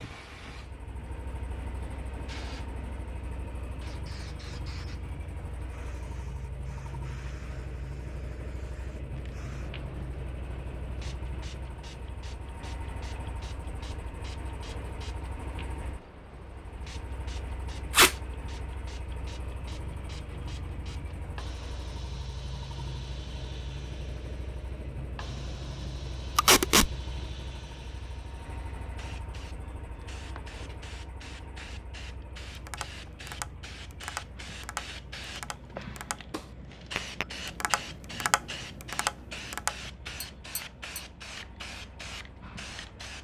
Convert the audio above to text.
(no speech)